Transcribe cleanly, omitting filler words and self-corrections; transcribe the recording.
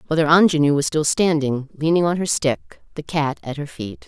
Mother Anjanou was still standing, leaning on her stick, the cat at her feet.